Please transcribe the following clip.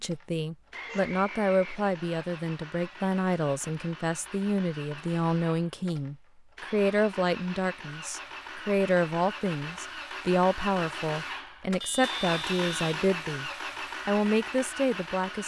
thee. Let not thy reply be other than to break thine idols and confess the unity of the all-knowing King, Creator of light and darkness, Creator of all things, the all-powerful, and except thou do as I bid thee, I will make this day the blackest